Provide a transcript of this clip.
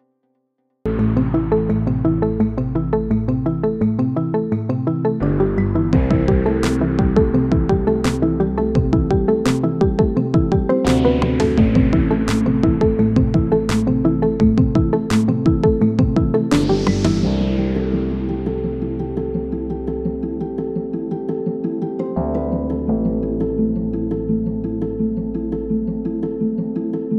(no speech)